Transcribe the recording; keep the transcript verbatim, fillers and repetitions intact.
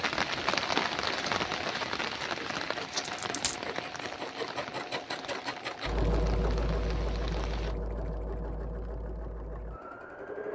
(no speech)